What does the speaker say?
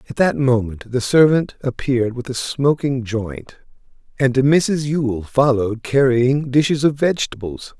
At that moment the servant appeared with a smoking joint, and Mrs. Yule followed carrying dishes of vegetables.